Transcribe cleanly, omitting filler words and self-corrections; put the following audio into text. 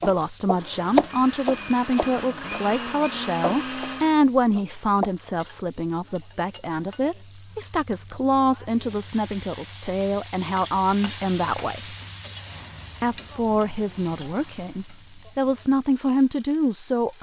Belostoma jumped onto the snapping turtle's clay-colored shell, and when he found himself slipping off the back end of it, he stuck his claws into the snapping turtle's tail and held on in that way. As for his not working, there was nothing for him to do, so